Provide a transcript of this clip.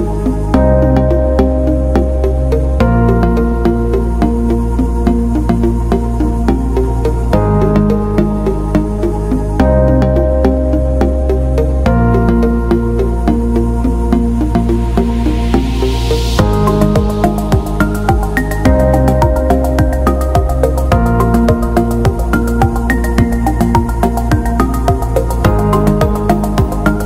(no speech)